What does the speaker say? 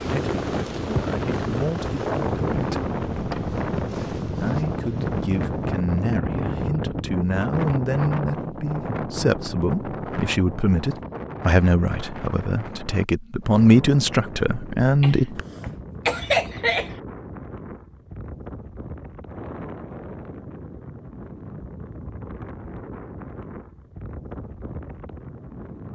It won't be awkward. I could give Canary a hint or two now, and then that would be serviceable, if she would permit it. I have no right, however, to take it upon me to instruct her, and it...